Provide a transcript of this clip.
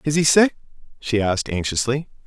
Is he sick?" she asked anxiously.